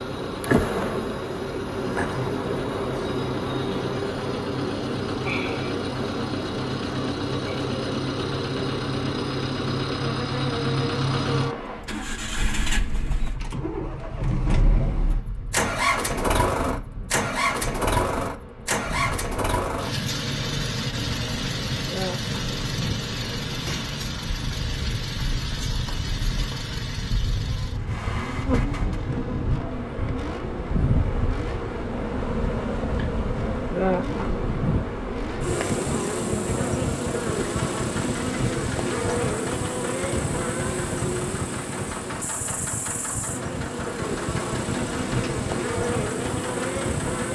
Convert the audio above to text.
(no speech)